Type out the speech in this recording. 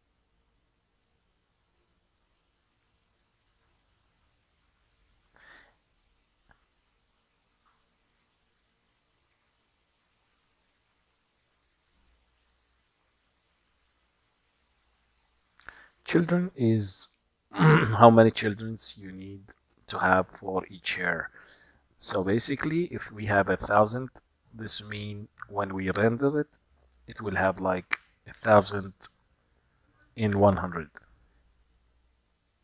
Children is how many children you need to have for each hair. So basically, if we have 1,000, this means when we render it, it will have like 1,000 in 100.